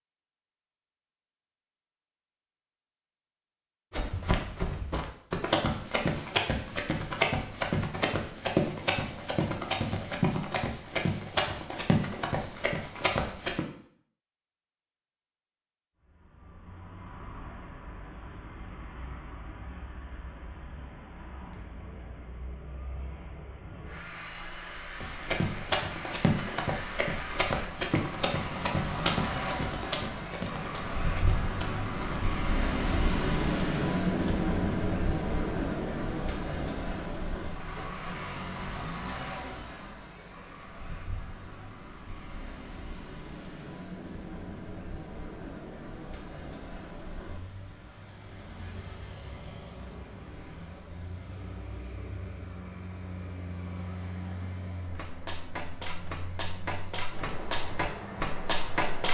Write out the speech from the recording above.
(no speech)